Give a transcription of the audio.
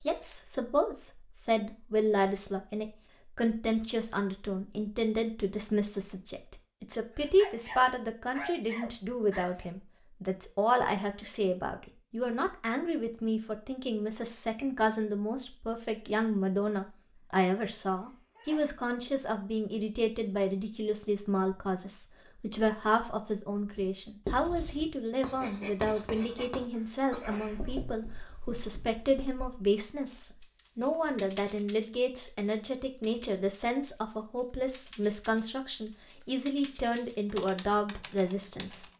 Yes, suppose, said Will Ladislaw in a contemptuous undertone intended to dismiss the subject. It's a pity this part of the country didn't do without him. That's all I have to say about it. You are not angry with me for thinking Mrs. Second Cousin the most perfect young Madonna I ever saw? He was conscious of being irritated by ridiculously small causes, which were half of his own creation. How was he to live on without vindicating himself among people who suspected him of baseness? No wonder that in Lydgate's energetic nature the sense of a hopeless misconstruction easily turned into a dogged resistance.